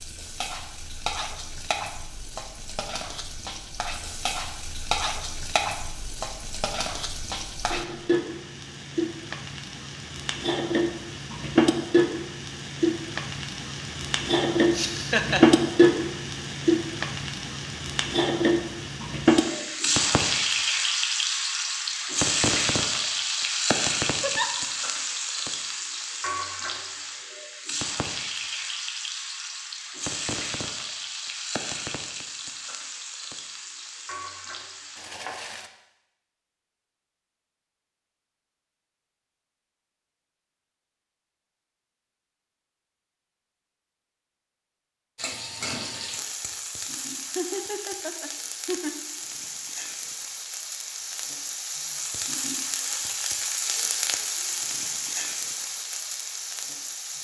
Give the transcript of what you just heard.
(no speech)